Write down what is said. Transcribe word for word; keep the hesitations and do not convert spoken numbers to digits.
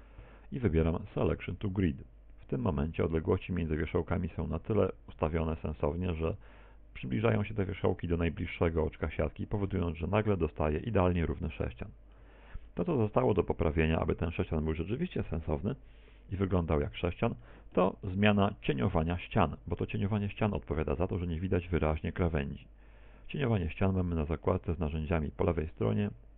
i wybieram Selection to Grid. W tym momencie odległości między wierzchołkami są na tyle ustawione sensownie, że przybliżają się te wierzchołki do najbliższego oczka siatki, powodując, że nagle dostaję idealnie równy sześcian. To, co zostało do poprawienia, aby ten sześcian był rzeczywiście sensowny i wyglądał jak sześcian, to zmiana cieniowania ścian, bo to cieniowanie ścian odpowiada za to, że nie widać wyraźnie krawędzi. Cieniowanie ścian mamy na zakładce z narzędziami po lewej stronie